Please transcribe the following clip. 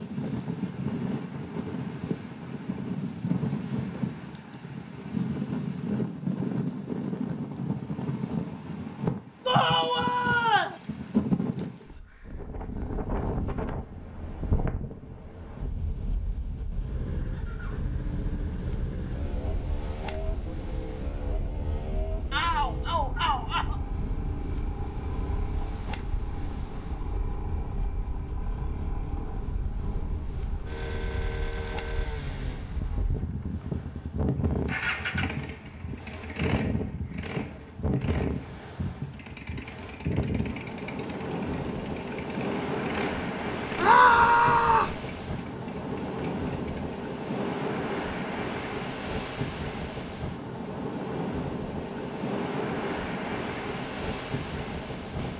Boa! Au, au, au, au!